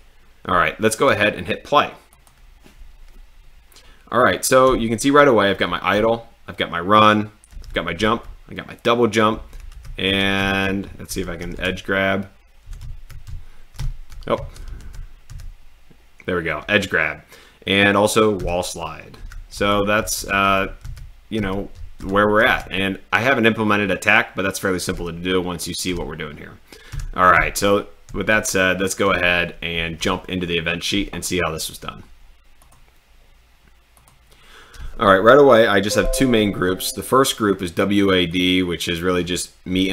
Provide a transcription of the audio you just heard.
All right, let's go ahead and hit play. All right, so you can see right away I've got my idle, I've got my run, I've got my jump, I got my double jump, and let's see if I can edge grab. Oh, there we go, edge grab, and also wall slide. So that's you know, where we're at. And I haven't implemented attack, but that's fairly simple to do once you see what we're doing here. All right, so with that said, let's go ahead and jump into the event sheet and see how this was done. All right, right away, I just have two main groups. The first group is WAD, which is really just me